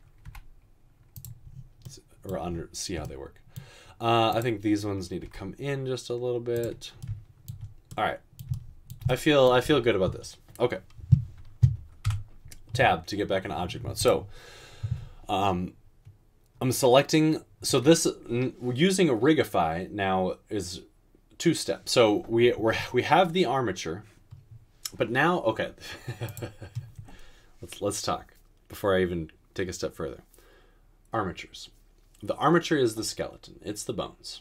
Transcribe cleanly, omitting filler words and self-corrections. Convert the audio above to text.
or see how they work. I think these ones need to come in just a little bit. All right. I feel good about this. Okay. Tab to get back into object mode. So I'm selecting, so this, using a Rigify now is 2 steps. So we have the armature, but now, okay, let's talk before I even take a step further. Armatures. The armature is the skeleton. It's the bones.